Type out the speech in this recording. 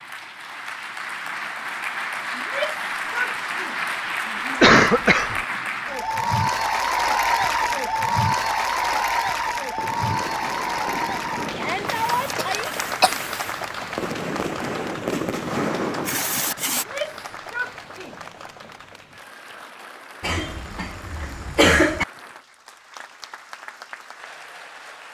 (no speech)